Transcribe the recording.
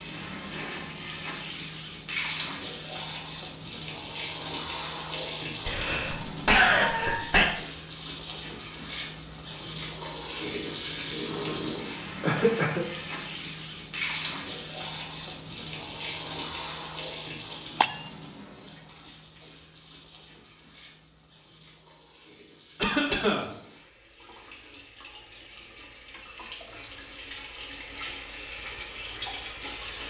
(no speech)